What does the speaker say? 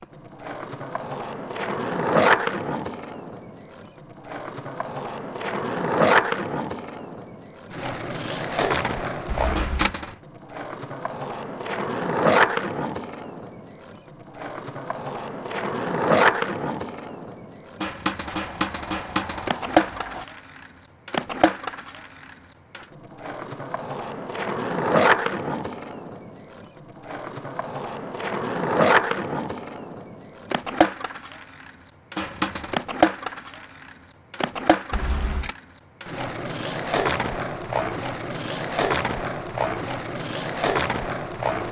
(no speech)